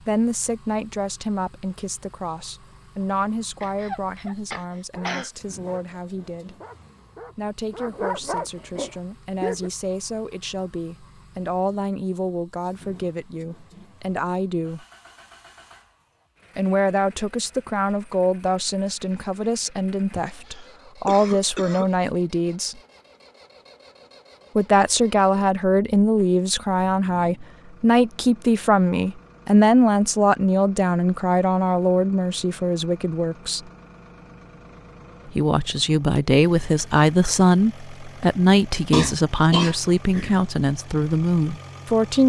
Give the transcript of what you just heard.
Then the sick knight dressed him up and kissed the cross. Anon his squire brought him his arms and asked his lord how he did. Now take your horse, said Sir Tristram, and as ye say so it shall be, and all thine evil will God forgive it you, and I do. And where thou tookest the crown of gold thou sinnest in covetous and in theft. All this were no knightly deeds. With that Sir Galahad heard in the leaves cry on high, Knight, keep thee from me. And then Launcelot kneeled down and cried on our Lord mercy for his wicked works. He watches you by day with his eye the sun. At night he gazes upon your sleeping countenance through the moon. 14